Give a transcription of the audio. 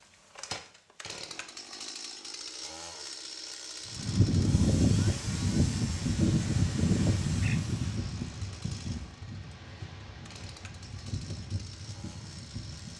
(no speech)